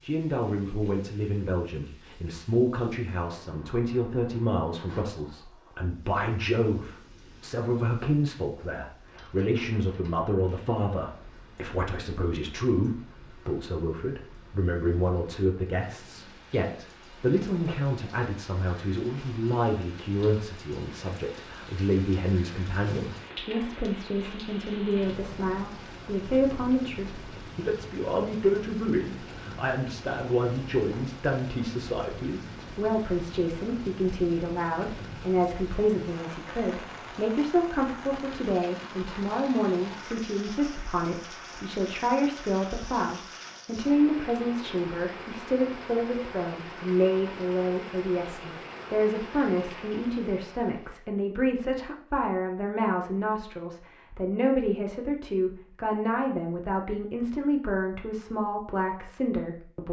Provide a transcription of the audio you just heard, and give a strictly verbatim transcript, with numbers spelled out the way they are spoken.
She and Dalrymple went to live in Belgium, in a small country house some twenty or thirty miles from Brussels. And by Jove, several of her kinsfolk there, relations of the mother or the father, if what I suppose is true, thought Sir Wilfrid, remembering one or two of the guests. Yet the little encounter added somehow to his already lively curiosity on the subject of Lady Henry's companion. Yes, Prince Jason, continued he with a smile, you have hit upon the truth. Let's be on go to ruin. I understand why he joins Dante Society. Well, Prince Jason, he continued aloud, and as complacently as he could, make yourself comfortable for today, and tomorrow morning, since you insist upon it, you shall try your skill at the plough. Entering the President's chamber, he stood at the foot of the throne, and made a low obeisance. There is a furnace in each of their stomachs, and they breathe such hot fire out of their mouths and nostrils, that nobody has hitherto gone nigh them without being instantly burned to a small black cinder.